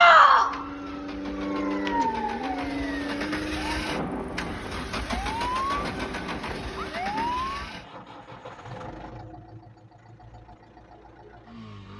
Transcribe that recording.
(no speech)